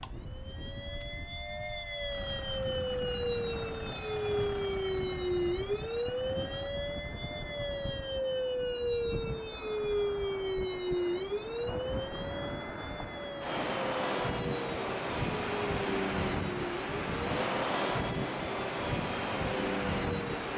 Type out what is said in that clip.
(no speech)